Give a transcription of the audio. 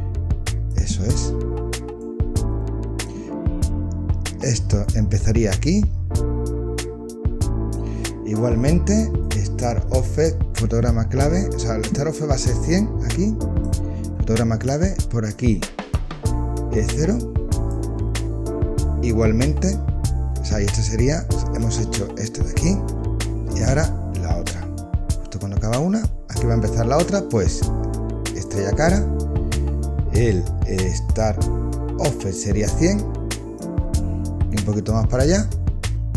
Eso es. Esto empezaría aquí. Igualmente, Start Offset, fotograma clave, o sea, el Start Offset va a ser 100 aquí, fotograma clave, por aquí es 0. Igualmente, o sea, y este sería, hemos hecho este de aquí y ahora la otra. Justo cuando acaba una, aquí va a empezar la otra, pues estrella cara, el Start Offset sería 100 y un poquito más para allá.